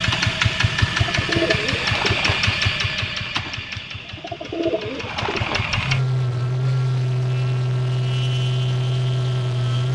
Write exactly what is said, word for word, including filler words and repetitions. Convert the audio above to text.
(no speech)